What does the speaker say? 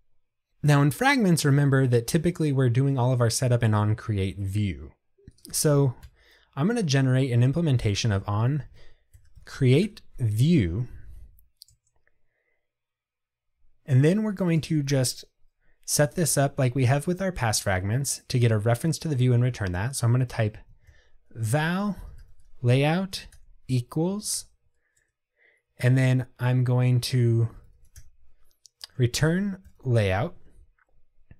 Now in Fragments, remember that typically we're doing all of our setup in onCreateView. So I'm going to generate an implementation of onCreateView, and then we're going to just set this up like we have with our past fragments to get a reference to the view and return that. So I'm going to type val layout equals, and then I'm going to return layout.